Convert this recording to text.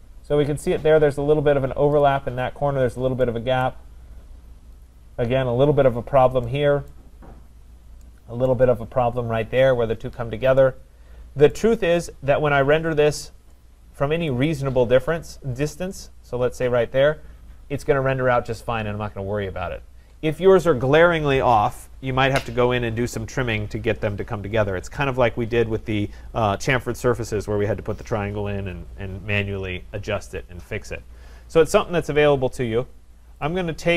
So we can see it there. There's a little bit of an overlap in that corner. There's a little bit of a gap. Again, a little bit of a problem here. A little bit of a problem right there where the two come together. The truth is that when I render this from any reasonable distance, so let's say right there, it's going to render out just fine, and I'm not going to worry about it. If yours are glaringly off, you might have to go in and do some trimming to get them to come together. It's kind of like we did with the chamfered surfaces, where we had to put the triangle in and manually adjust it and fix it. So it's something that's available to you. I'm going to take